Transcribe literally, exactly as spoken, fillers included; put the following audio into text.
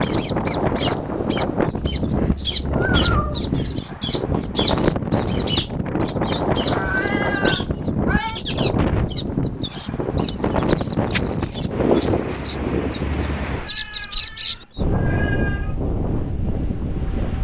(no speech)